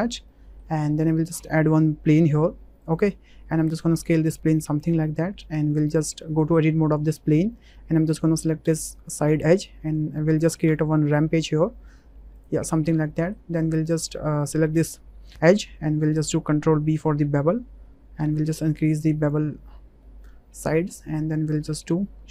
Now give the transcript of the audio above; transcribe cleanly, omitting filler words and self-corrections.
and then I will just add one plane here. Okay, and I'm just going to scale this plane something like that, and we'll just go to edit mode of this plane, and I'm just going to select this side edge, and I will just create a one rampage here. Yeah, something like that. Then we'll just select this edge, and we'll just do Ctrl B for the bevel, and we'll just increase the bevel sides, and then we'll just do